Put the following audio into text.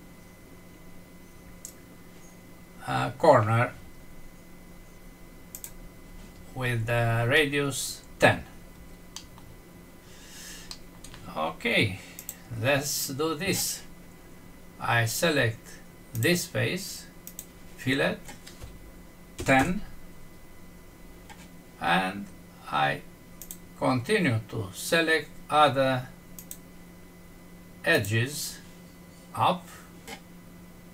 corner with the radius 10. Okay, let's do this. I select this face, fillet 10, and I continue to select other edges up